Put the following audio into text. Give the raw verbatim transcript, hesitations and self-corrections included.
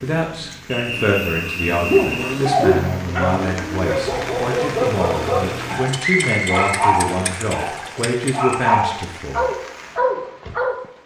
Without going further into the argument, this man on the Marlend Waste pointed the moral that when two men were after the one job, wages were bound to fall.